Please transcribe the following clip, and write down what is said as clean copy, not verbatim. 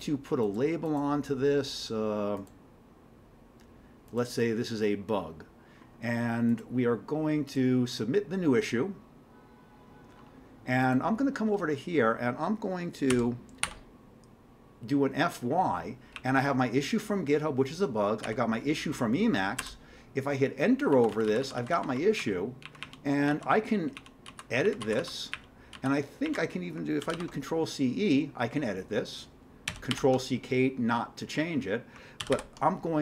to put a label onto this. Let's say this is a bug, and we are going to submit the new issue. And I'm going to come over to here, and I'm going to do an FY, and I have my issue from GitHub, which is a bug. I got my issue from Emacs. If I hit enter over this, I've got my issue, and I can edit this. And I think I can even do, if I do Control-C-E, I can edit this. Control-C-K not to change it, but I'm going